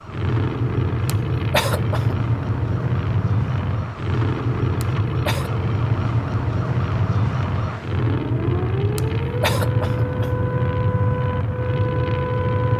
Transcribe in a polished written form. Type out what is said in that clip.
(no speech)